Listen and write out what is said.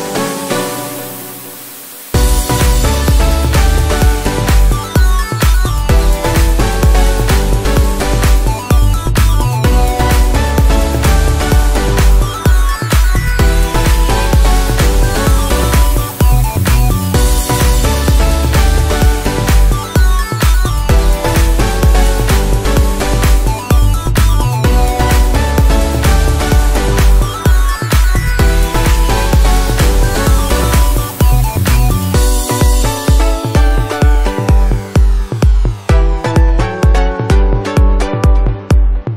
(no speech)